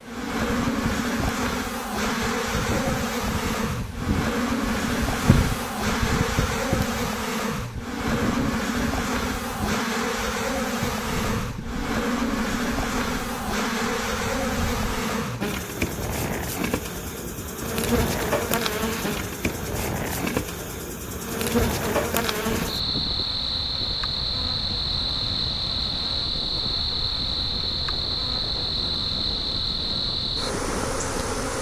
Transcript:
(no speech)